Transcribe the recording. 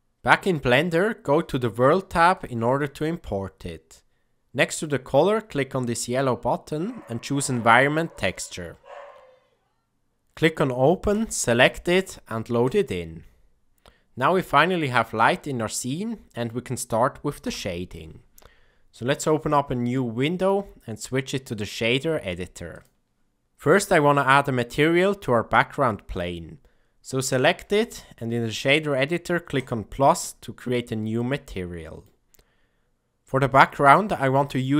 Back in Blender, go to the World tab in order to import it. Next to the color, click on this yellow button and choose Environment Texture. Click on Open, select it and load it in. Now we finally have light in our scene and we can start with the shading. So let's open up a new window and switch it to the shader editor. First I want to add a material to our background plane. So select it and in the shader editor click on plus to create a new material. For the background I want to use